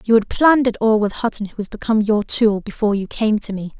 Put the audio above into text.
You had planned it all with Hutton, who has become your tool, before you came to me.